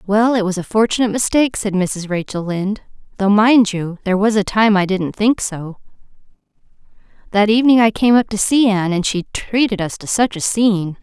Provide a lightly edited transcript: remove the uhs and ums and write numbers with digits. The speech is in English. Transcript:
"Well, it was a fortunate mistake," said Mrs. Rachel Lynde, "though mind you, there was a time I didn't think so. That evening I came up to see Anne, and she treated us to such a scene.